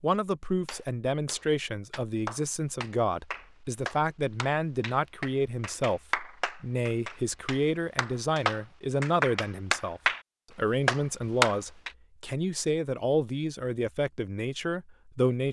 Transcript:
One of the proofs and demonstrations of the existence of God is the fact that man did not create himself. Nay, his creator and designer is another than himself. Arrangements and laws. Can you say that all these are the effect of nature, though nature